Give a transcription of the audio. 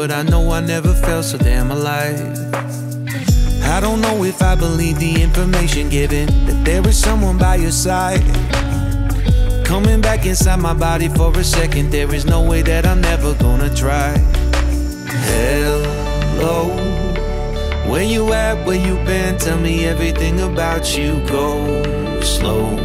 but I know I never felt so damn alive. I don't know if I believe the information given, that there is someone by your side. Coming back inside my body for a second, there is no way that I'm never gonna try. Hello, where you at, where you been? Tell me everything about you, go slow.